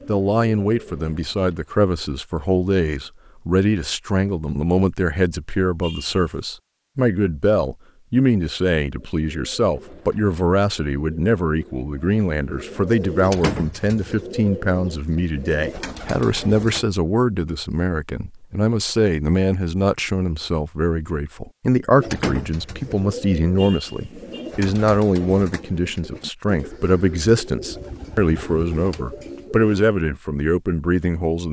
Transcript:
They'll lie in wait for them beside the crevices for whole days, ready to strangle them the moment their heads appear above the surface. My good Belle, you mean to say to please yourself, but your voracity would never equal the Greenlanders, for they devour from 10 to 15 pounds of meat a day. Hatteras never says a word to this American, and I must say the man has not shown himself very grateful. In the Arctic regions, people must eat enormously. It is not only one of the conditions of strength, but of existence, nearly frozen over. But it was evident from the open breathing holes in